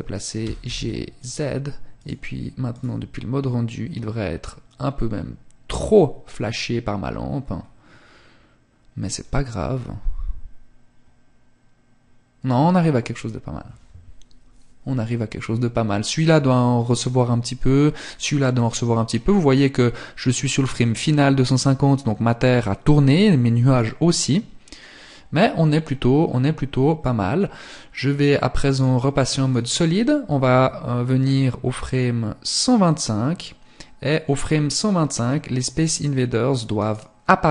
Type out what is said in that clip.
placer GZ, et puis maintenant depuis le mode rendu, il devrait être un peu même trop flashé par ma lampe, mais c'est pas grave. Non, on arrive à quelque chose de pas mal. On arrive à quelque chose de pas mal. Celui-là doit en recevoir un petit peu, celui-là doit en recevoir un petit peu. Vous voyez que je suis sur le frame final 250, donc ma Terre a tourné, mes nuages aussi. Mais on est plutôt pas mal. Je vais à présent repasser en mode solide. On va venir au frame 125. Et au frame 125, les Space Invaders doivent